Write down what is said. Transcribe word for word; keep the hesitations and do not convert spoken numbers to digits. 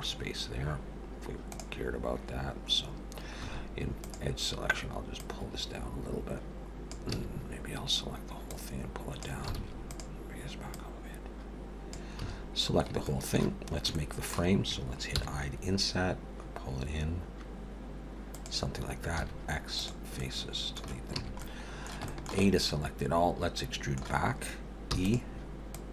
space there if we cared about that. So in edge selection, I'll just pull this down a little bit. Maybe I'll select the whole thing and pull it down. Bring this back up a bit. Select the whole thing. Let's make the frame. So let's hit I to inset, pull it in, something like that. X faces, delete them. A to select it all. Let's extrude back. E,